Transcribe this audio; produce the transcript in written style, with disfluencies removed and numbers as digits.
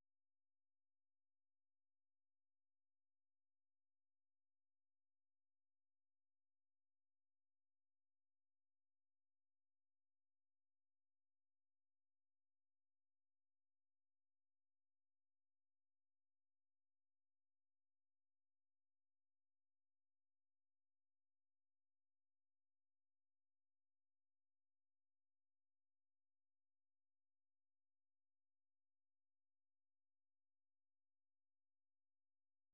(no speech)